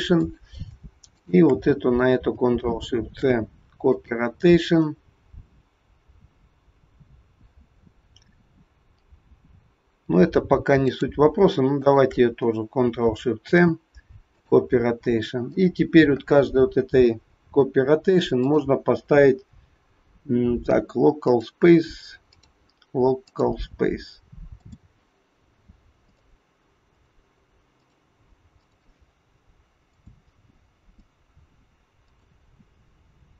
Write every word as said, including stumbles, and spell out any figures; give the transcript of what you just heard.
И вот эту на эту контрол-шифт-C copy rotation. Но это пока не суть вопроса. Ну давайте ее тоже контрол-шифт-C copy rotation. И теперь вот каждой вот этой copy rotation можно поставить так local space, local space.